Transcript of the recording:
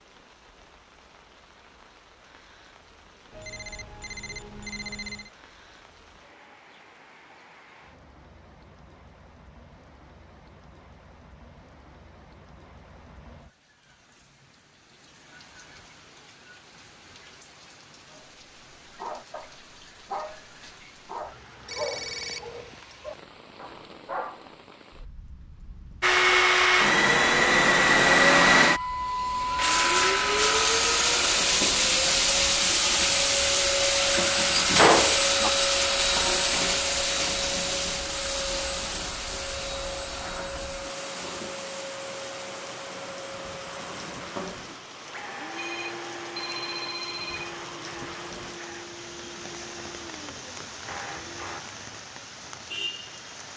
(no speech)